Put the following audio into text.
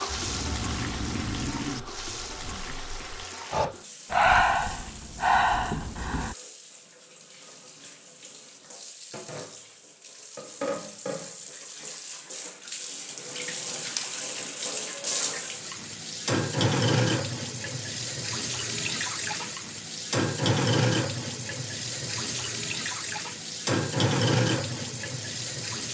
(no speech)